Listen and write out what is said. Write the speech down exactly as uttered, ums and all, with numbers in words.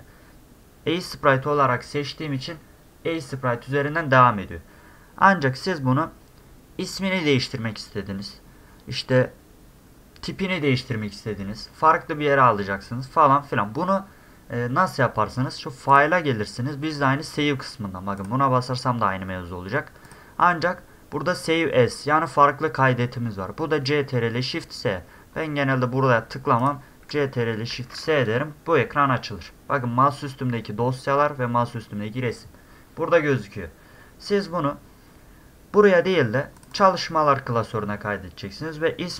Aseprite olarak seçtiğim için Aseprite üzerinden devam ediyor. Ancak siz bunu ismini değiştirmek istediniz. İşte tipini değiştirmek istediniz. Farklı bir yere alacaksınız falan filan. Bunu e, nasıl yaparsınız? Şu file'a gelirsiniz. Biz de aynı save kısmından. Bakın buna basarsam da aynı mevzu olacak. Ancak burada save as yani farklı kaydetimiz var. Bu da Ctrl Shift S. Ben genelde buraya tıklamam. Ctrl Shift S derim. Bu ekran açılır. Bakın masaüstümdeki dosyalar ve masaüstümdeki resim. Burada gözüküyor. Siz bunu buraya değil de çalışmalar klasörüne kaydedeceksiniz ve ismi